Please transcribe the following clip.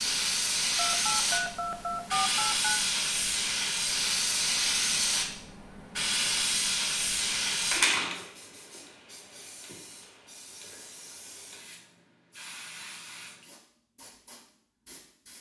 (no speech)